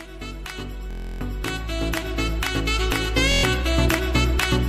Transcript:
(no speech)